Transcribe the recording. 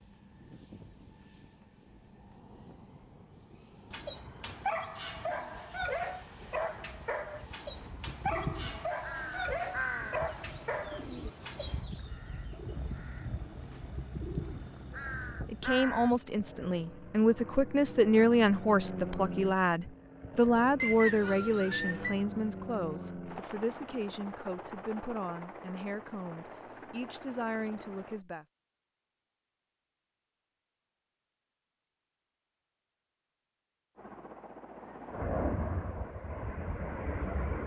It came almost instantly, and with a quickness that nearly unhorsed the plucky lad. The lads wore their regulation plainsmen's clothes, but for this occasion coats had been put on and hair combed, each desiring to look his best.